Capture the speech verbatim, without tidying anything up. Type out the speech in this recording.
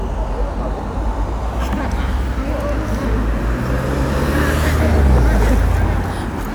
(no speech)